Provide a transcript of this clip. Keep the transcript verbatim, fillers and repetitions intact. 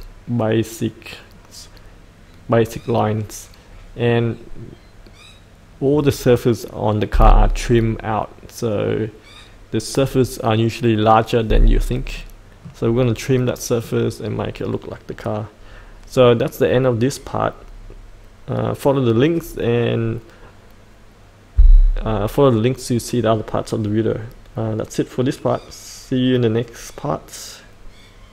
basic basic lines, and all the surfaces on the car are trimmed out, so the surfaces are usually larger than you think. So we're going to trim that surface and make it look like the car. So that's the end of this part. Uh, follow the links and uh, follow the links to see the other parts of the video. Uh, that's it for this part. See you in the next part.